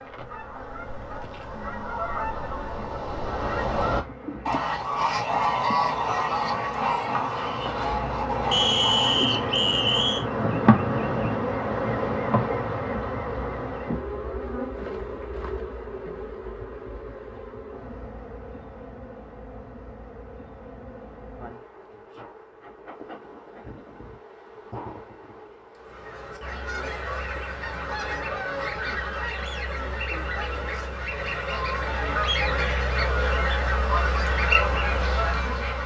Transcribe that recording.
(no speech)